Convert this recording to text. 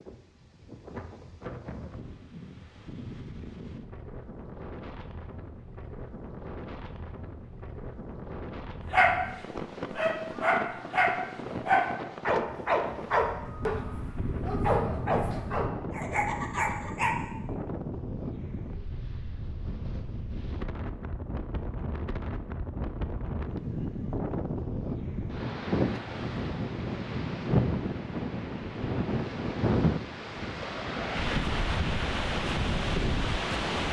(no speech)